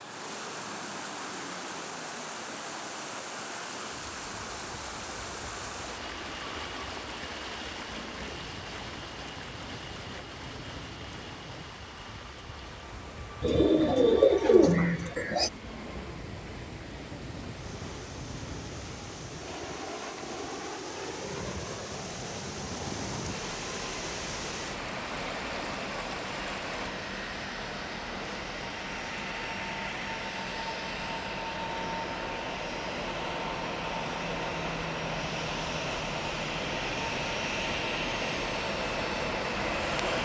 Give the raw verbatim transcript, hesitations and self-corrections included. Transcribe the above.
(no speech)